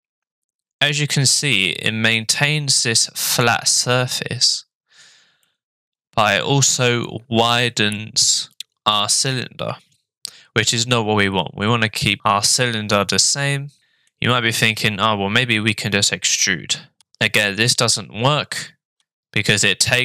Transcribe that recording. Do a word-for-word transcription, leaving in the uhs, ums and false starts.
as you can see, it maintains this flat surface, but it also widens our cylinder, which is not what we want. We want to keep our cylinder the same. You might be thinking, oh, well, maybe we can just extrude. Again, this doesn't work because it takes